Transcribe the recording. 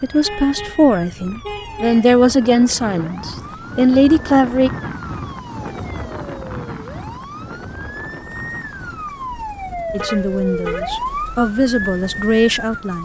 It was past 4, I think. Then there was again silence. Then Lady Clavering... It's in the windows, how visible as greyish outlines.